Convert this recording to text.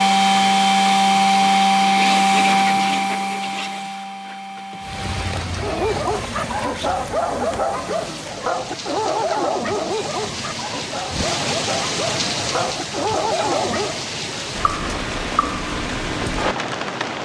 (no speech)